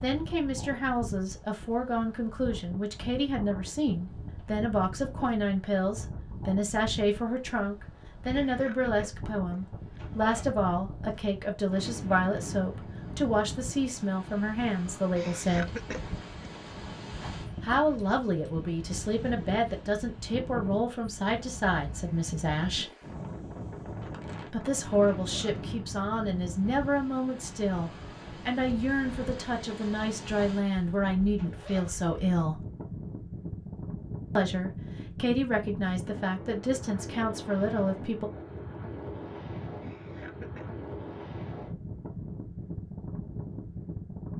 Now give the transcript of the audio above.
Then came Mr. Howells's A Foregone Conclusion, which Katy had never seen, then a box of quinine pills, then a sachet for her trunk, then another burlesque poem, last of all, a cake of delicious violet soap to wash the sea smell from her hands, the label said. "How lovely it will be to sleep in a bed that doesn't tip or roll from side to side," said Mrs. Ashe. "But this horrible ship keeps on and is never a moment still, and I yearn for the touch of the nice dry land where I needn't feel so ill." Pleasure, Katy recognized the fact that distance counts for little if people...